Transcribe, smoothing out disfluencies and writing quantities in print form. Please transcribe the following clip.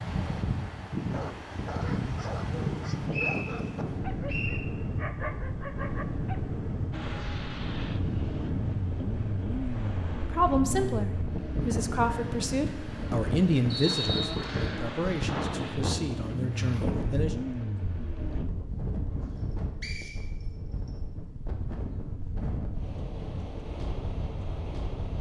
Problem simpler, Mrs. Crawford pursued. Our Indian visitors were making preparations to proceed on their journey. And as